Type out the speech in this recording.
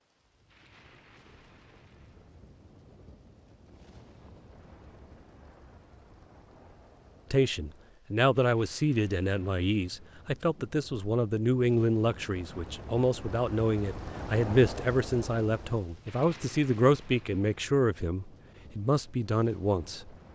And now that I was seated and at my ease, I felt that this was one of the New England luxuries which, almost without knowing it, I had missed ever since I left home. If I was to see the grosbeak and make sure of him, it must be done at once.